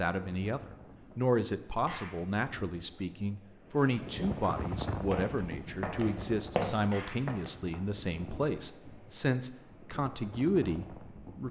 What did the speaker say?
that of any other, nor is it possible, naturally speaking, for any two bodies of whatever nature to exist simultaneously in the same place, since contiguity